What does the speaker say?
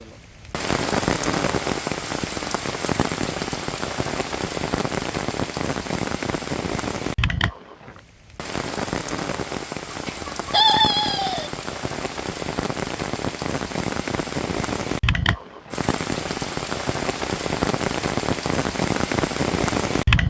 (no speech)